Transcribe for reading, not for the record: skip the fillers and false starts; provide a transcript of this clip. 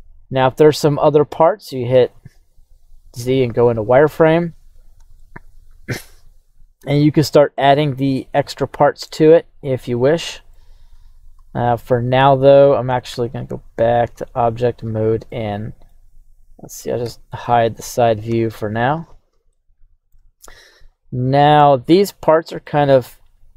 Now, if there's some other parts, you hit Z and go into wireframe. And you can start adding the extra parts to it if you wish. For now, though, I'm actually going to go back to object mode and let's see, I'll just hide the side view for now. Now, these parts are kind of